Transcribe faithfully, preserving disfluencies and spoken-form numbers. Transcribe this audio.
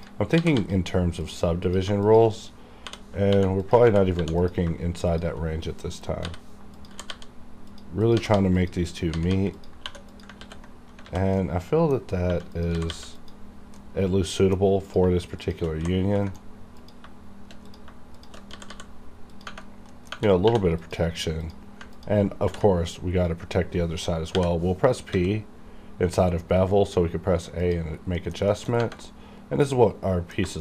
I'm thinking in terms of subdivision rules, and we're probably not even working inside that range at this time. Really trying to make these two meet, and I feel that that is at least suitable for this particular union. You know, a little bit of protection, and of course we got to protect the other side as well. We'll press P inside of bevel so we can press A and make adjustments, and this is what our pieces